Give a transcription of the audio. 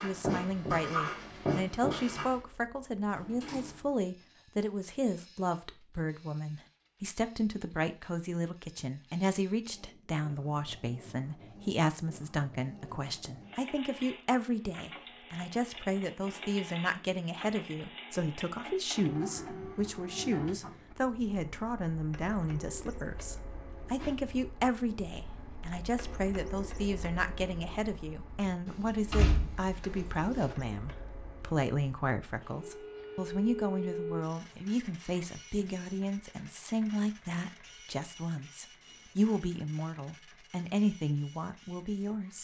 He was smiling brightly, and until she spoke Freckles had not realized fully that it was his loved Bird Woman. He stepped into the bright, cozy little kitchen, and as he reached down the wash basin he asked Mrs. Duncan a question. "I think of you every day, and I just pray that those thieves are not getting ahead of you." So he took off his shoes, which were shoes, though he had trodden them down into slippers. "I think of you every day, and I just pray that those thieves are not getting ahead of you." "And what is it I've to be proud of, ma'am?" politely inquired Freckles. "When you go into the world, if you can face a big audience and sing like that just once, you will be immortal, and anything you want will be yours."